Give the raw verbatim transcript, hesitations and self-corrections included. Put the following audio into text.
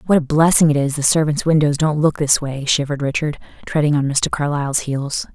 "What a blessing it is the servants' windows don't look this way," shivered Richard, treading on Mister Carlyle's heels.